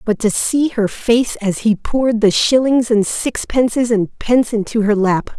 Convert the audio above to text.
but to see her face as he poured the shillings and sixpences and pence into her lap